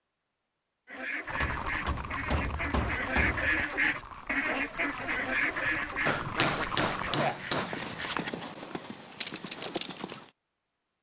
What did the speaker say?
(no speech)